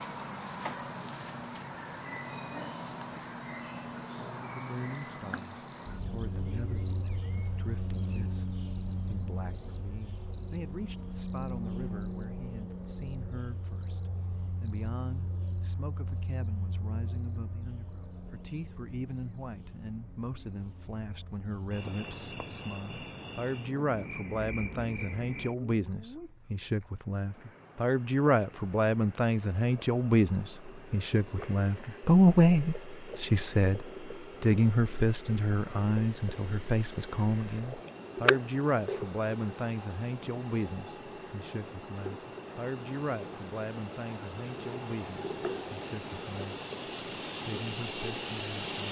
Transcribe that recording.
They had reached the spot on the river where he had seen her first, and beyond, the smoke of the cabin was rising above the undergrowth. Her teeth were even and white, and most of them flashed when her red lips smiled. "Served you right for blabbing things that ain't your business," he shook with laughter. "Served you right for blabbing things that ain't your business," he shook with laughter. "Go away," she said, digging her fist into her eyes until her face was calm again. "Served you right for blabbing things that ain't your business," he shook with laughter. "Served you right for blabbing things that ain't your business," he shook with laughter, digging her fist into her eyes.